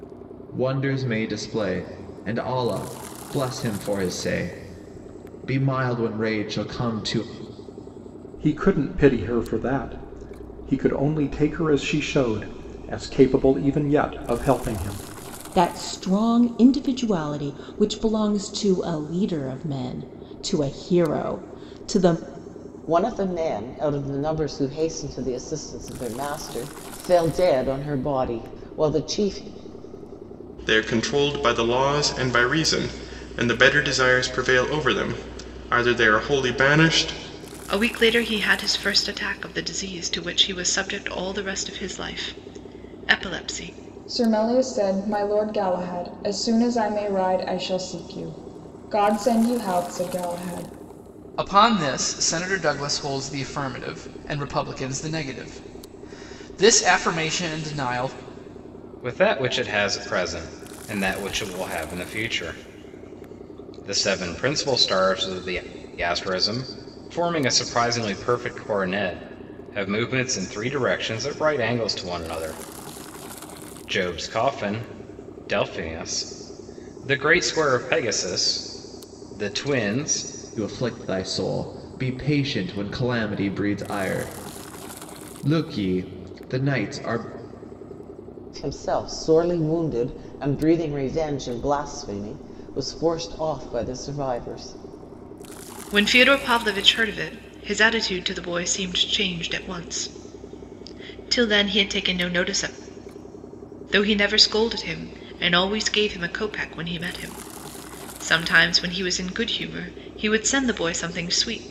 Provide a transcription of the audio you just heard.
Wonders may display, and Allah, bless him for his say, be mild when rage shall come to... He couldn't pity her for that. He could only take her as she showed, as capable even yet of helping him. That strong individuality which belongs to a leader of men, to a hero, to the... One of the men, out of the numbers who hastened to the assistance of their master, fell dead on her body, while the chief... They are controlled by the laws and by reason, and the better desires prevail over them. Either they are wholly banished... A week later he had his first attack of the disease to which he was subject all the rest of his life. Epilepsy. Sir Melius said, My Lord Galahad, as soon as I may ride I shall seek you. God send you health, said Galahad. Upon this, Senator Douglas holds the affirmative, and Republicans the negative. This affirmation and denial... With that which it has at present, and that which it will have in the future. The 7 principal stars of the asterism, forming a surprisingly perfect coronet, have movements in 3 directions at right angles to one another. Job's coffin, Delphinus, the great square of Pegasus, the twins, who afflict thy soul, be patient when calamity breeds ire. Look ye, the knights are... Himself, sorely wounded and breathing revenge and blasphemy, was forced off by the survivors. When Fyodor Pavlovich heard of it, his attitude to the boy seemed changed at once. Till then he had taken no notice of him, though he never scolded him, and always gave him a kopeck when he met him. Sometimes, when he was in good humor, he would send the boy something sweet